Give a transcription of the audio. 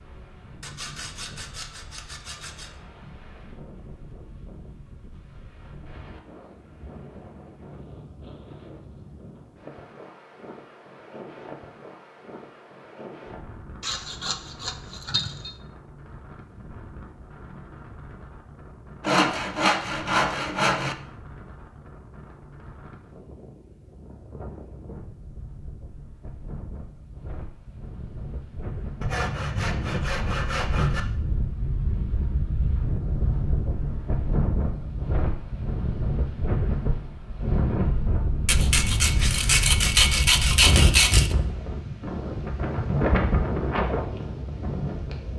(no speech)